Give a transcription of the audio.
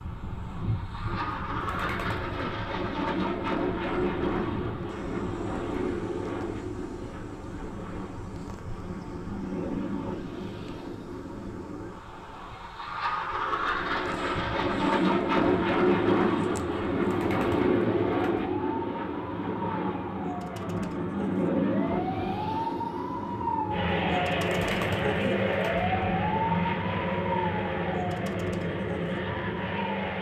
(no speech)